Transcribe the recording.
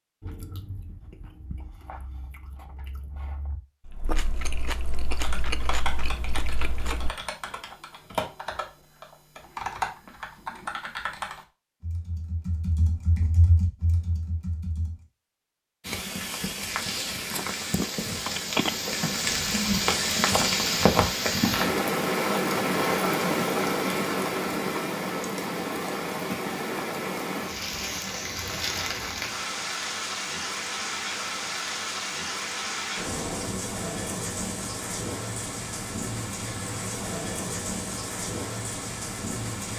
(no speech)